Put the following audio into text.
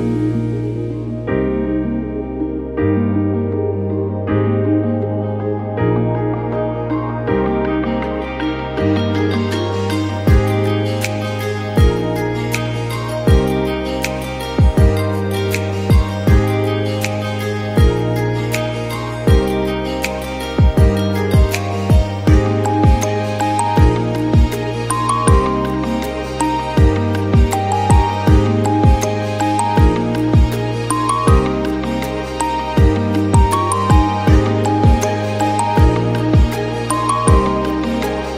(no speech)